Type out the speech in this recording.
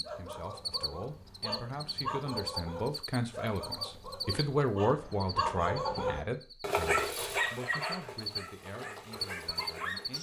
himself, after all, and perhaps he could understand both kinds of eloquence. If it were worthwhile to try, he added, but he felt breathed the air of England rather than